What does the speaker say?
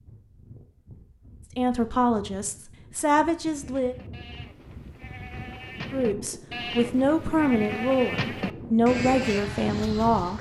Anthropologists, savages live in groups with no permanent ruler, no regular family law.